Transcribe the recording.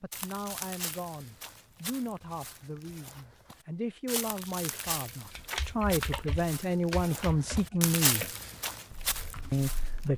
But now I am gone. Do not ask the reason. And if you love my father, try to prevent anyone from seeking me. The